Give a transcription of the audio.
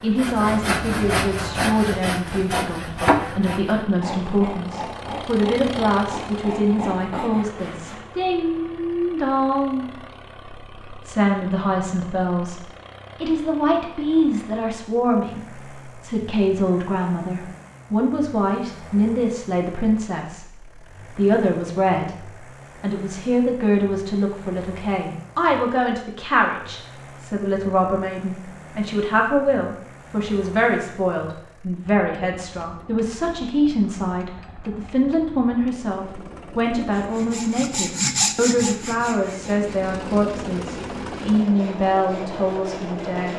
In his eyes the figure was extraordinarily beautiful and of the utmost importance, for the bit of glass which was in his eye caused this ding-dong sound of the hyacinth bells. "It is the white bees that are swarming," said Kay's old grandmother. One was white, and in this lay the princess. The other was red, and it was here that Gerda was to look for little Kay. "I will go into the carriage," said the little robber maiden, and she would have her will, for she was very spoiled and very headstrong. There was such a heat inside that the Finland woman herself went about almost naked. "Odor of the flowers says they are corpses. The evening bell tolls for the dead."